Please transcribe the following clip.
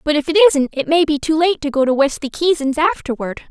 But if it isn't, it may be too late to go to Wesley Keyson's afterward.